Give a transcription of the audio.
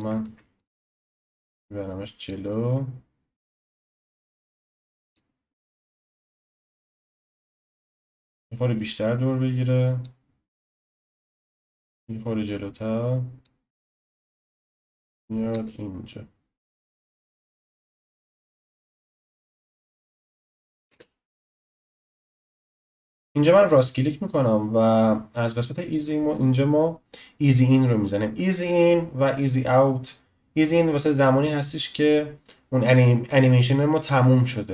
من برمش جلو. یه خورده بیشتر دور بگیره، یه خورده جلوتر میاد اینجا. اینجا من راست کلیک میکنم و از قسمت ایزی اینجا ما ایزی این رو میزنیم. ایزی این و ایزی اوت. ایزی این واسه زمانی هستش که اون انیمیشن ما تموم شده.